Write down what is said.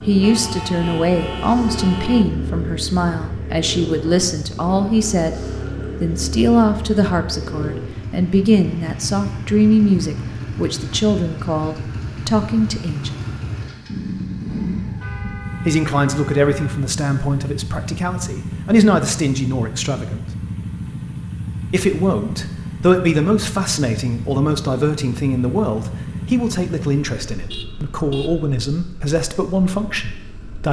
He used to turn away, almost in pain, from her smile, as she would listen to all he said, then steal off to the harpsichord and begin that soft, dreamy music which the children called talking to Angel. He's inclined to look at everything from the standpoint of its practicality, and is neither stingy nor extravagant. If it won't, though it be the most fascinating or the most diverting thing in the world, he will take little interest in it and call organism possessed but one function,